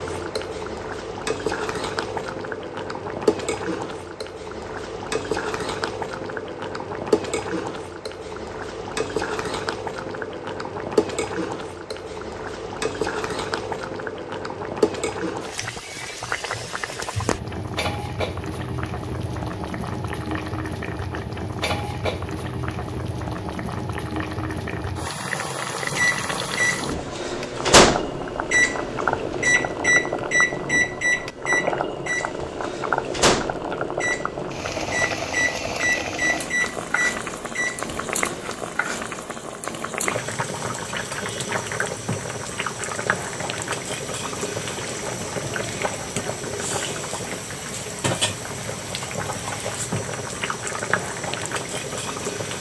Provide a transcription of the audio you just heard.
(no speech)